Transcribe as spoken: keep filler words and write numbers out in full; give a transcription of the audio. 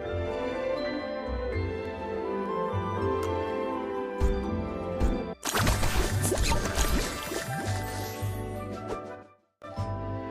(no speech)